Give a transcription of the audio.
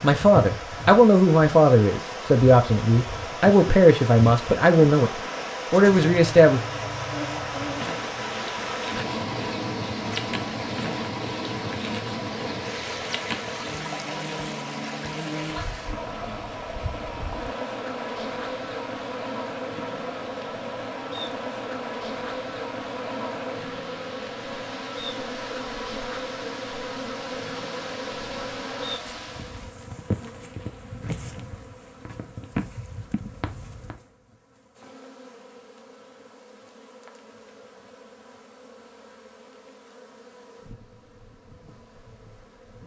My father. I will know who my father is, said the obstinate youth. I will perish if I must, but I will know it. Order was re-established.